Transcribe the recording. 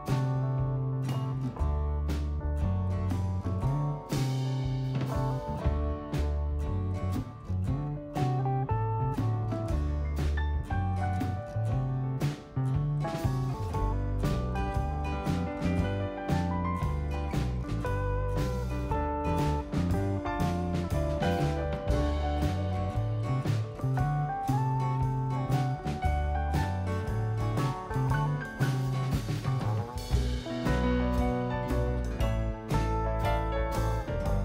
(no speech)